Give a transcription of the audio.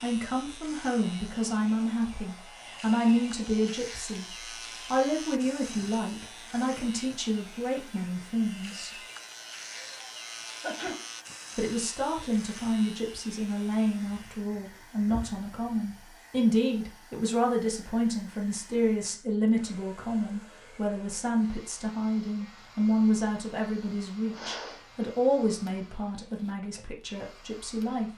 I'm come from home because I'm unhappy, and I mean to be a gypsy. I'll live with you if you like, and I can teach you a great many things." But it was startling to find the gypsies in a lane after all, and not on a common. Indeed, it was rather disappointing for a mysterious, illimitable common, where there were sandpits to hide in, and one was out of everybody's reach, had always made part of Maggie's picture of gypsy life.